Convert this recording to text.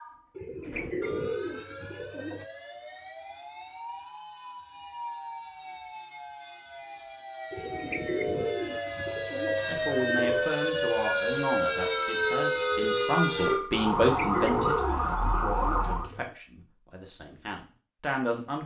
A fall may affirm to our own honour that it has in some sort been both invented and brought to perfection by the same hand. Stand as an